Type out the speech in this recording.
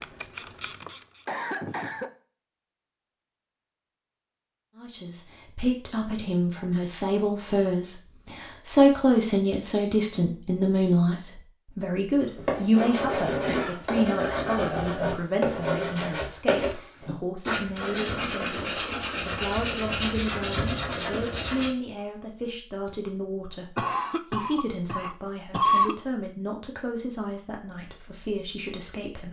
Arches peeped up at him from her sable furs, so close and yet so distant in the moonlight. Very good. You may have her if the 3 knights follow them and prevent her making her escape. The horses neighed at its door. The flowers blossomed in the garden, the birds flew in the air, the fish darted in the water. He seated himself by her and determined not to close his eyes that night for fear she should escape him.